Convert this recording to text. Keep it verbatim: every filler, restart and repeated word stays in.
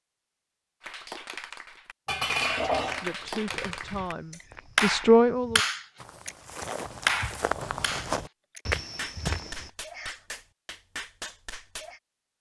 The tooth of time. Destroy all the...